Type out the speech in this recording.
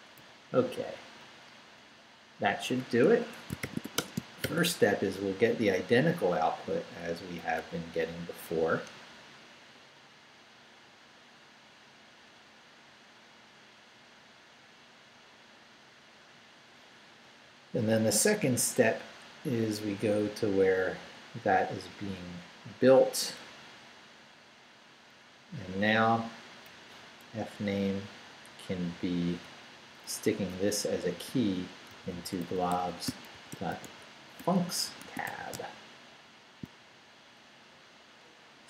Okay, that should do it. First step is we'll get the identical output as we have been getting before. And then the second step is we go to where that is being built. And now fname can be sticking this as a key into globs.funcs tab.